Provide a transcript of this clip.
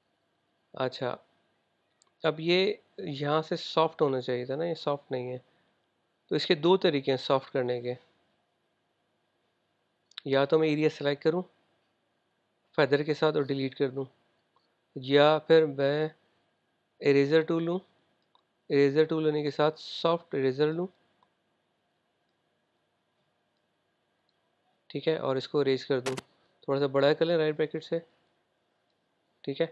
अच्छा, अब ये यहाँ से सॉफ्ट होना चाहिए था ना, ये सॉफ्ट नहीं है। तो इसके दो तरीके हैं सॉफ्ट करने के। या तो मैं एरिया सेलेक्ट करूँ फेदर के साथ और डिलीट कर दूँ, या फिर मैं इरेज़र टूल लूँ, इरेज़र टूल लेने के साथ सॉफ्ट इरेज़र लूँ, ठीक है, और इसको इरेज कर दूँ। थोड़ा सा बड़ा कर लें राइट ब्रैकेट से, ठीक है।